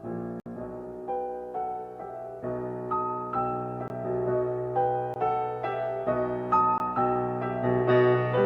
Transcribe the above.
(no speech)